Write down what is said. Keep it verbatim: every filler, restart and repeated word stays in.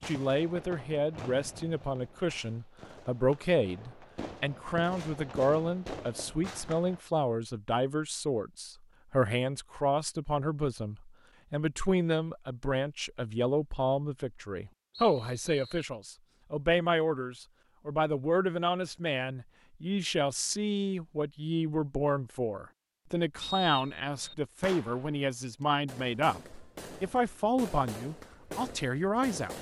She lay with her head resting upon a cushion of brocade, and crowned with a garland of sweet-smelling flowers of divers sorts, her hands crossed upon her bosom, and between them a branch of yellow palm of victory. Ho, I say, officials, obey my orders, or by the word of an honest man, ye shall see what ye were born for. Then a clown asked a favor when he has his mind made up. If I fall upon you, I'll tear your eyes out.